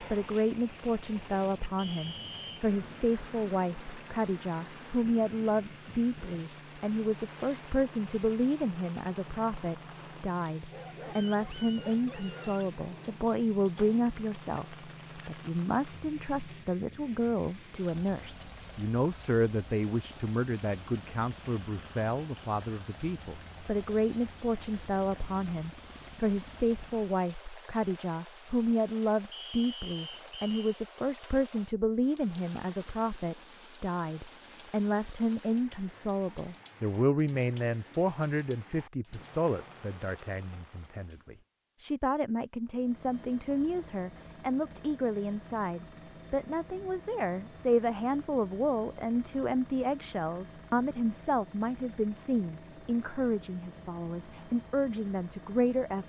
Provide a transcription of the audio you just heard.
But a great misfortune fell upon him, for his faithful wife, Kadijah, whom he had loved deeply, and who was the first person to believe in him as a prophet, died, and left him inconsolable. "The boy you will bring up yourself, but you must entrust the little girl to a nurse." "You know, sir, that they wished to murder that good Counselor Broussel, the father of the people." But a great misfortune fell upon him, for his faithful wife, Kadijah, whom he had loved deeply, and who was the first person to believe in him as a prophet, died, and left him inconsolable. "There will remain then 450 pistoles," said D'Artagnan contentedly. She thought it might contain something to amuse her, and looked eagerly inside, but nothing was there save a handful of wool and 2 empty eggshells. Mohammed himself might have been seen, encouraging his followers and urging them to greater efforts.